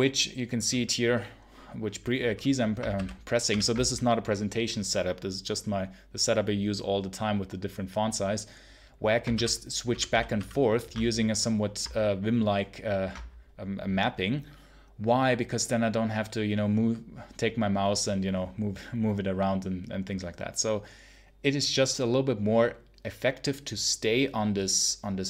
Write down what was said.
which you can see it here, which keys I'm pressing. So this is not a presentation setup. This is just the setup I use all the time with the different font size, where I can just switch back and forth using a somewhat Vim-like mapping. Why? Because then I don't have to, take my mouse and, move it around and things like that. So it is just a little bit more effective to stay on this